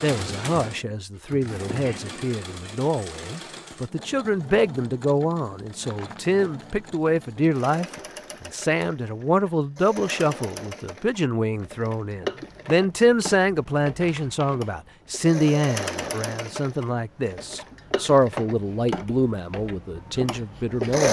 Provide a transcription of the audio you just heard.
There was a hush as the three little heads appeared in the doorway, but the children begged them to go on, and so Tim picked away for dear life, and Sam did a wonderful double shuffle with the pigeon wing thrown in. Then Tim sang a plantation song about Cindy Ann. It ran something like this. Sorrowful little light blue mammal with a tinge of bitter melody.